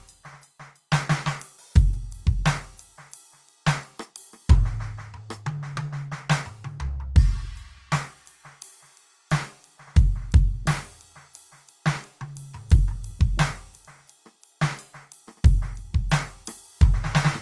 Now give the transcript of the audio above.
(no speech)